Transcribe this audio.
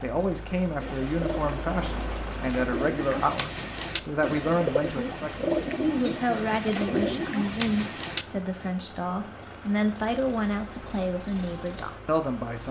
They always came after a uniform fashion, and at a regular hour, so that we learned when to expect them. We will tell Raggedy when she comes in, said the French doll, and then Fido went out to play with a neighbor doll. Tell them, Bytha.